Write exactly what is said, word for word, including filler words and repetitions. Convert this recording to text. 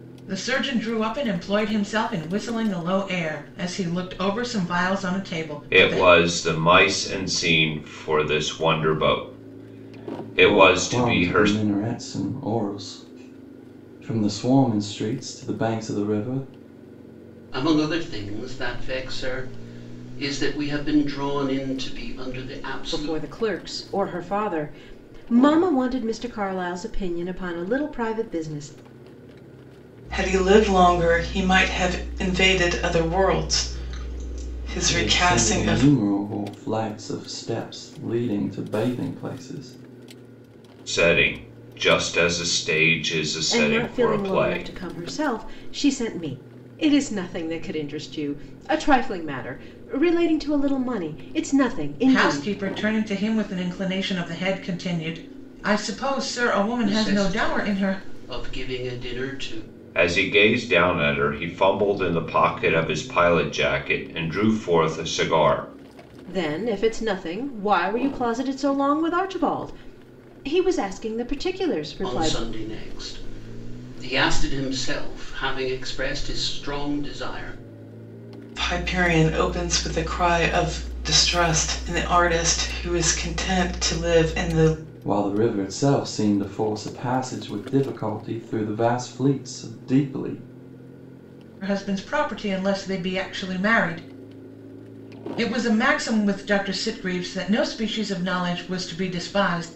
The surgeon drew up and employed himself in whistling the low air as he looked over some vials on a table. It was the mice and scene for this wonder boat. It was to be her minarets and oars, from the swarming streets to the banks of the river. Among other things, that fact, sir, is that we have been drawn in to be under the absolute... Before the clerks, or her father, Mama wanted Mister Carlyle's opinion upon a little private business. Had he lived longer, he might have invaded other worlds. His recasting of innumerable flights of steps leading to bathing places. Setting, just as a stage is a setting for a play. And not feeling well enough to come herself, she sent me. It is nothing that could interest you. A trifling matter, relating to a little money. It's nothing, indeed. Housekeeper, turning to him with an inclination of the head, continued, I suppose, sir, a woman has no dower in her... of giving a dinner to... As he gazed down at her, he fumbled in the pocket of his pilot jacket and drew forth a cigar. Then, if it's nothing, why were you closeted so long with Archibald? He was asking the particulars, replied... On Sunday next. He asked it himself, having expressed his strong desire. Hyperion opens with a cry of distrust in the artist who is content to live in the... While the river itself seemed to force a passage with difficulty through the vast fleets of Deeply. Her husband's property unless they be actually married. It was a maxim with Doctor Sitgreaves that no species of knowledge was to be despised.